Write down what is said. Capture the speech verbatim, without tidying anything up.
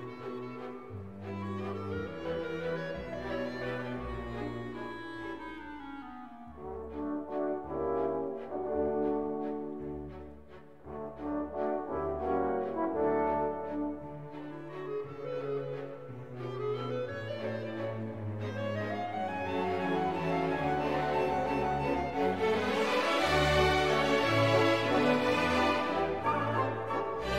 (no speech)